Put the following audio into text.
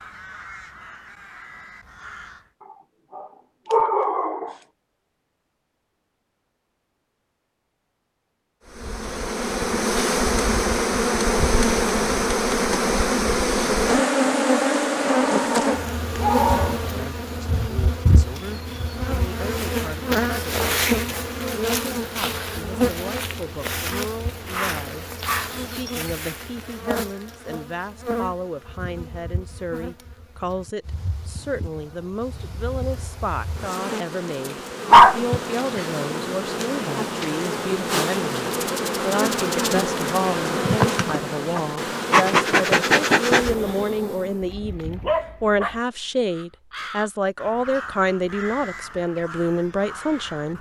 Speaking of the heathy headlands and vast hollow of Hindhead in Surrey, calls it certainly the most villainous spot God ever made. The old elder gnomes or snowball tree is beautiful anyway, but I think it best of all in any side of a wall, lest whether early in the morning or in the evening, or in half shade, as like all their kind they do not expand their bloom in bright sunshine,